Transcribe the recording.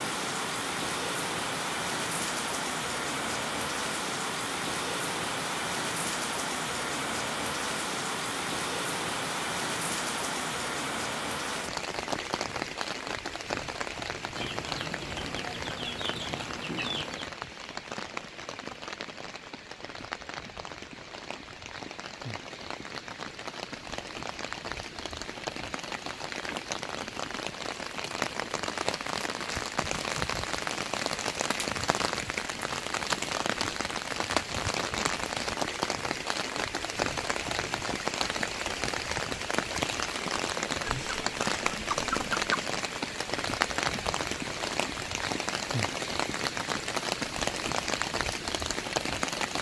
(no speech)